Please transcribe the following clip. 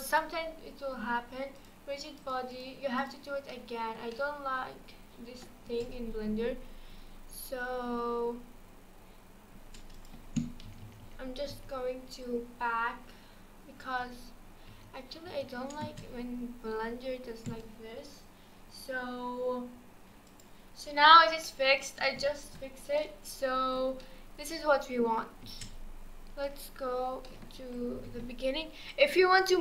Sometimes it will happen. Rigid body, you have to do it again. I don't like this thing in Blender, so I'm just going to back, because actually I don't like when Blender does like this. So now it is fixed. I just fixed it. So this is what we want. Let's go to the beginning. If you want to